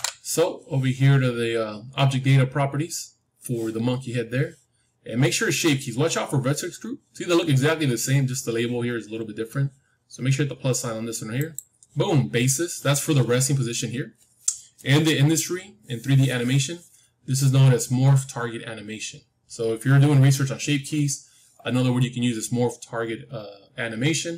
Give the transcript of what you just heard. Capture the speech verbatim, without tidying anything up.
So over here to the uh, object data properties for the monkey head there. And make sure it's shape keys. Watch out for vertex group. See, they look exactly the same, just the label here is a little bit different. So make sure the plus sign on this one right here. Boom, basis. That's for the resting position here. And the industry in three D animation. This is known as morph target animation. So if you're doing research on shape keys, another word you can use is morph target uh, animation.